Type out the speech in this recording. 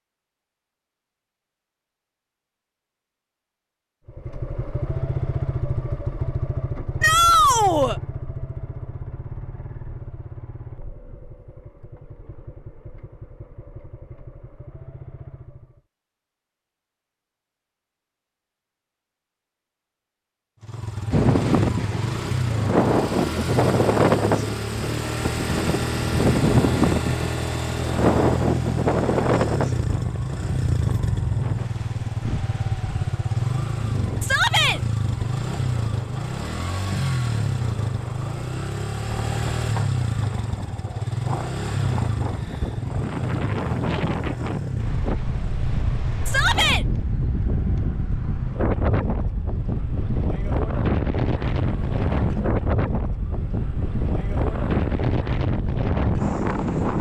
No!